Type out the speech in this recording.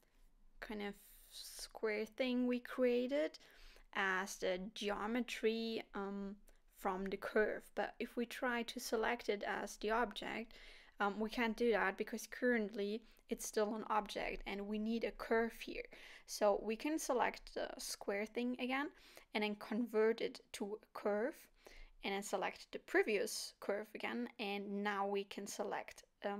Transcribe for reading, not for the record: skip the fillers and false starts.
kind of square thing we created as the geometry from the curve. But if we try to select it as the object, we can't do that because currently it's still an object and we need a curve here. So we can select the square thing again and then convert it to a curve, and then select the previous curve again, and now we can select